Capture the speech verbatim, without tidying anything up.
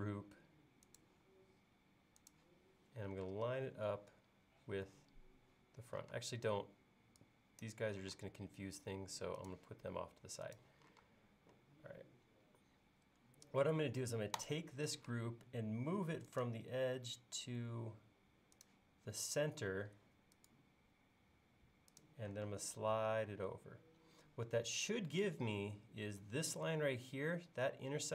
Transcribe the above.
group, and I'm going to line it up with the front. Actually, don't. These guys are just going to confuse things, so I'm going to put them off to the side. All right. What I'm going to do is I'm going to take this group and move it from the edge to the center, and then I'm going to slide it over. What that should give me is this line right here, that intersection.